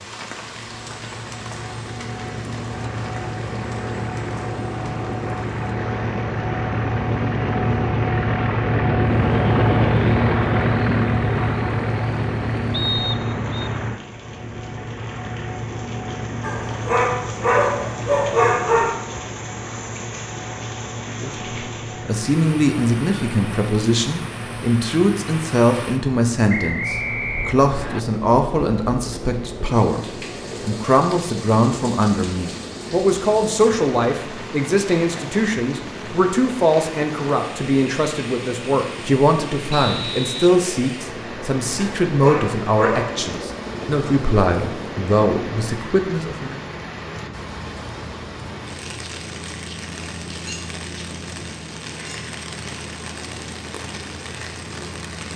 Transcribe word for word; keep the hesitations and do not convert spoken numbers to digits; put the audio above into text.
A seemingly insignificant preposition intrudes itself into my sentence, clothed with an awful and unsuspected power, and crumbles the ground from under me. What was called social life, existing institutions, were too false and corrupt to be entrusted with this work. She wanted to find, and still seeks, some secret motive in our actions. I did not reply, though, with the quickness of an